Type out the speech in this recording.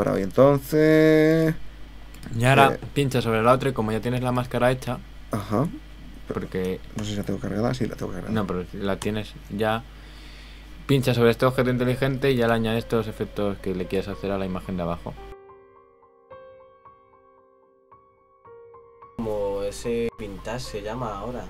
para hoy. Entonces... Y ahora pincha sobre la otra y como ya tienes la máscara hecha... Ajá. Porque... No sé si la tengo cargada, sí la tengo cargada. No, pero la tienes ya... Pincha sobre este objeto inteligente y ya le añades todos los efectos que le quieras hacer a la imagen de abajo. Como ese pintar se llama ahora.